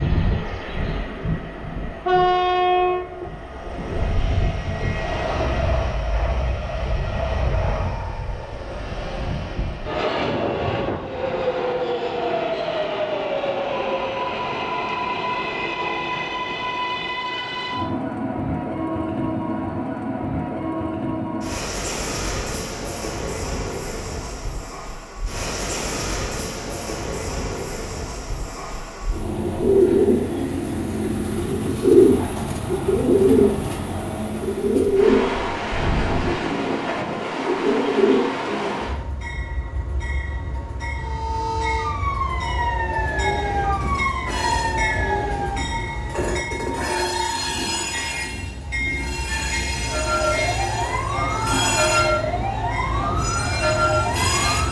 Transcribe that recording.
(no speech)